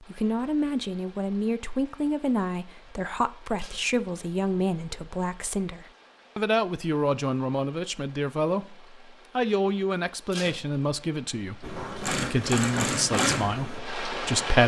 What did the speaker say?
You cannot imagine in what a mere twinkling of an eye their hot breath shrivels a young man into a black cinder. Have it out with you, Rodion Romanovich, my dear fellow. I owe you an explanation and must give it to you. He continued with a slight smile, just patting